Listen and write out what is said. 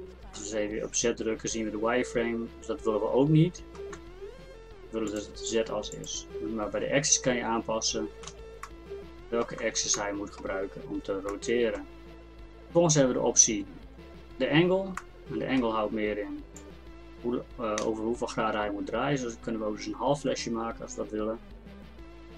Dus even op Z drukken, zien we de wireframe. Dus dat willen we ook niet. We willen dat het de Z-as is. Maar bij de axis kan je aanpassen welke axis hij moet gebruiken om te roteren. Vervolgens hebben we de optie de angle. En de angle houdt meer in over hoeveel graden hij moet draaien. Dus dan kunnen we ook dus een half flesje maken als we dat willen.